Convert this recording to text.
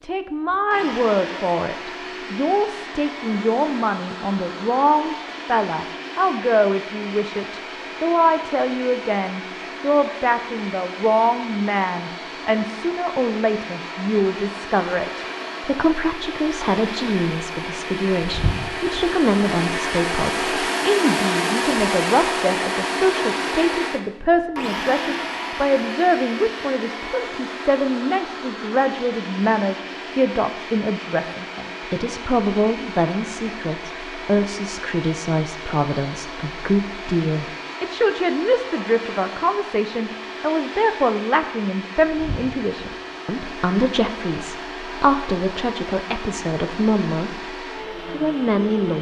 Take my word for it. You're staking your money on the wrong fella. I'll go if you wish it. Though I tell you again, you're backing the wrong man, and sooner or later you'll discover it. The Comprachicos had a genius for disfiguration, which recommended them to stay put. Indeed, you can make a rough guess at the social status of the person he addresses by observing which one of his 27 nicely graduated manners he adopts in addressing him. It is probable that in secret, Ursus criticized Providence a good deal. It showed she had missed the drift of our conversation and was therefore lacking in feminine intuition. And under Jeffreys, after the tragical episode of Monmouth, there were many